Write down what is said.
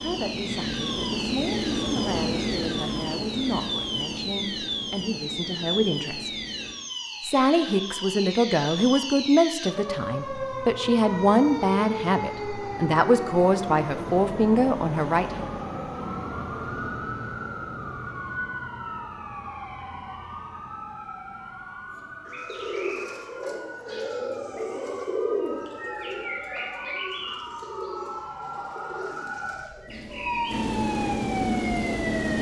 That decided that the small piece of Miranda's doing her hair was not worth mentioning, and he listened to her with interest. Sally Hicks was a little girl who was good most of the time, but she had one bad habit, and that was caused by her forefinger on her right hand.